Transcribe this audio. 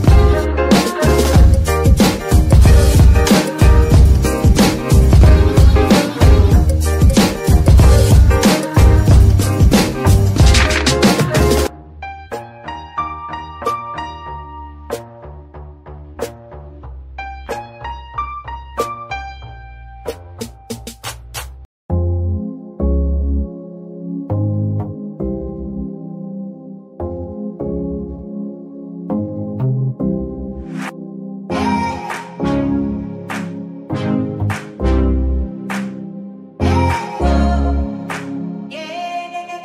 (no speech)